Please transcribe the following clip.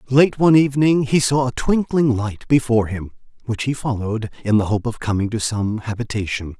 Late one evening he saw a twinkling light before him, which he followed in the hope of coming to some habitation.